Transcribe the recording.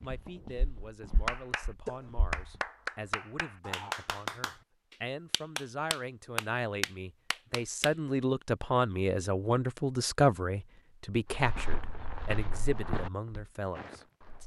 My feat then was as marvelous upon Mars as it would have been upon Earth. And from desiring to annihilate me, they suddenly looked upon me as a wonderful discovery to be captured and exhibited among their fellows.